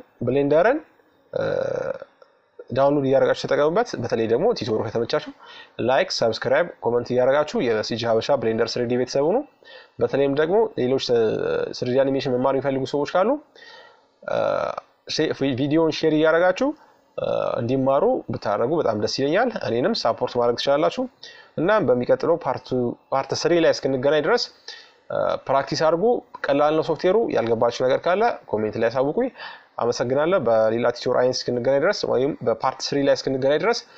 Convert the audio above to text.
ብሌንደርን ዳውንሎድ ያረጋችሁ ተጠቀሙበት በተለይ ደግሞ ቲቶሩ ከተመቻችሁ ላይክ ሰብስክራይብ ኮሜንት ያረጋችሁ የሲጂ ሀበሻ ብሌንደር 3D ቤተሰብ ሁኑ በተለይም ደግሞ ሌሎች 3D አኒሜሽን መማር የሚፈልጉ ሰዎች ካሉ ቪዲዮውን ሼር ያረጋችሁ እንዲማሩ ብታረጉ በጣም ደስ ይለኛል እኔንም ሳፖርት ማድረግ ትችላላችሁ እና በሚቀጥለው ፓርት 3 ላይ እስክንገናኝ ድረስ ፕራክቲስ አድርጉ ቀላል ነው ሶፍትዌሩ ያልገባችሁ ነገር ካለ ኮሜንት ላይ አሳውቁኝ አመሰግናለሁ በሌላ ቲቶር አይንስ እስክንገናኝ ድረስ ወይም በፓርት 3 ላይ እስክንገናኝ ድረስ